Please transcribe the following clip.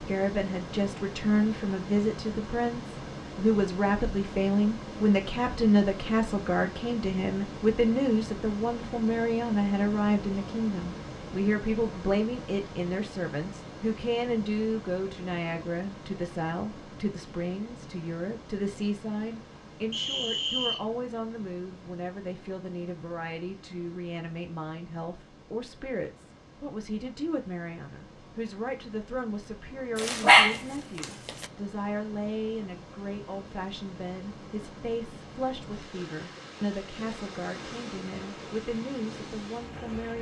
Garabin had just returned from a visit to the prince, who was rapidly failing, when the captain of the castle guard came to him with the news that the wonderful Mariana had arrived in the kingdom. We hear people blaming it in their servants, who can and do go to Niagara, to the south, to the springs, to Europe, to the seaside. In short, who are always on the move whenever they feel the need of variety to reanimate mind, health, or spirits. What was he to do with Mariana, whose right to the throne was superior even to his nephew? Desire lay in a great old-fashioned bed, his face flushed with fever. Now the castle guard came to him with the news that the wonderful Mariana